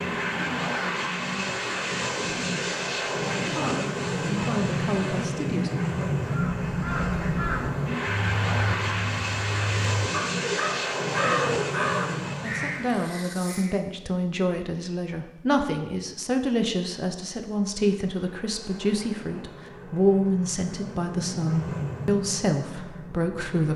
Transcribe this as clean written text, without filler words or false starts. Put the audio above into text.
By the Colourful Studios. I sat down on the garden bench to enjoy it at his leisure. Nothing is so delicious as to set one's teeth into the crisp, juicy fruit, warm and scented by the sun. Bill's self broke through the